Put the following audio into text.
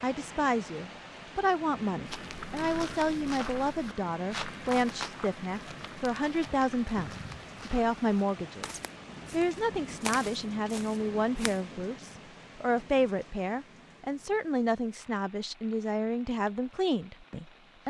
I despise you, but I want money, and I will sell you my beloved daughter, Blanche Stiffneck, for 100,000 pounds to pay off my mortgages. There is nothing snobbish in having only one pair of boots, or a favorite pair, and certainly nothing snobbish in desiring to have them cleaned.